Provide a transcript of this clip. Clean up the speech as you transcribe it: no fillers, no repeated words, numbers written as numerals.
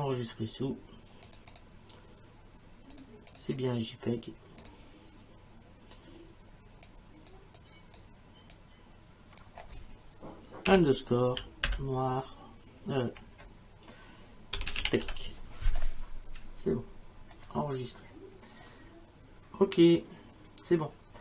enregistrer sous. C'est bien JPEG. Underscore noir spec. C'est bon. Enregistré. Ok, c'est bon.